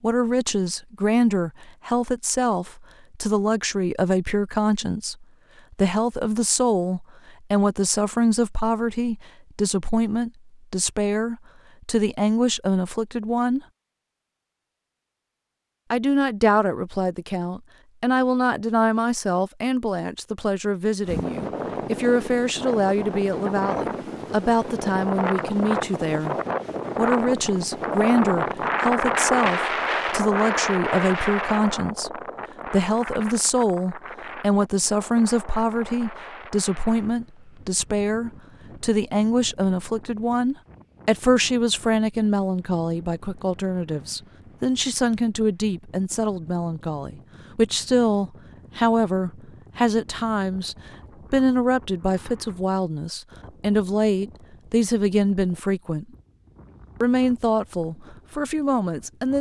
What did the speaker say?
What are riches, grandeur, health itself, to the luxury of a pure conscience, the health of the soul, and what the sufferings of poverty, disappointment, despair, to the anguish of an afflicted one?" "I do not doubt it," replied the Count, "and I will not deny myself and Blanche the pleasure of visiting you, if your affairs should allow you to be at La Vallée, about the time when we can meet you there. What are riches, grandeur, health itself, to the luxury of a pure conscience, the health of the soul, and what the sufferings of poverty, disappointment, despair, to the anguish of an afflicted one?" At first she was frantic and melancholy by quick alternatives. Then she sunk into a deep and settled melancholy, which still, however, has at times been interrupted by fits of wildness, and of late these have again been frequent. "Remain thoughtful for a few moments, and then